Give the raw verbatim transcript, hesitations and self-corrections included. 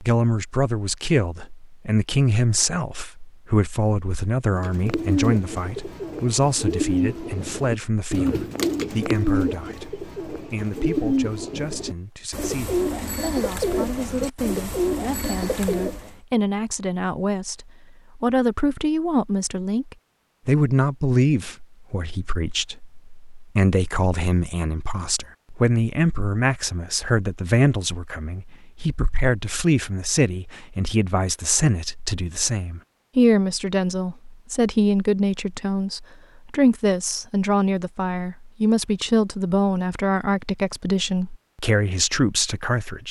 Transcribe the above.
Gelimer's brother was killed, and the king himself, who had followed with another army and joined the fight, was also defeated and fled from the field. The emperor died, and the people chose Justin to succeed him. Then he lost part of his little finger, left-hand finger, in an accident out west. What other proof do you want, Mister Link? They would not believe what he preached, and they called him an impostor. When the Emperor Maximus heard that the Vandals were coming, he prepared to flee from the city, and he advised the Senate to do the same. "Here, Mister Denzel," said he in good-natured tones, "drink this, and draw near the fire. You must be chilled to the bone after our Arctic expedition." Carry his troops to Carthage.